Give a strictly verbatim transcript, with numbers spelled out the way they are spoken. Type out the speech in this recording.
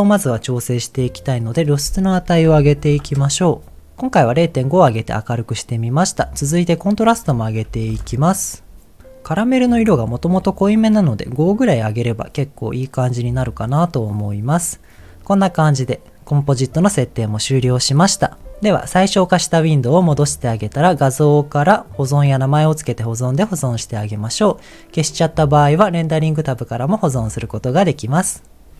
まずは調整していきたいので露出の値を上げていきましょう。今回は れいてんご を上げて明るくしてみました。続いてコントラストも上げていきます。カラメルの色がもともと濃いめなのでごぐらい上げれば結構いい感じになるかなと思います。こんな感じでコンポジットの設定も終了しました。では最小化したウィンドウを戻してあげたら画像から保存や名前をつけて保存で保存してあげましょう。消しちゃった場合はレンダリングタブからも保存することができます。